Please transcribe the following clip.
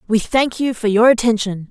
We thank you for your attention.